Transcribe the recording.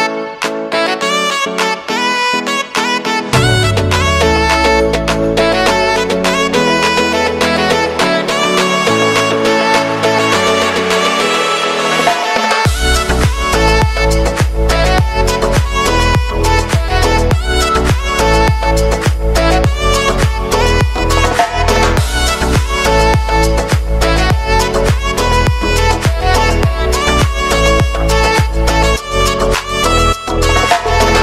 (no speech)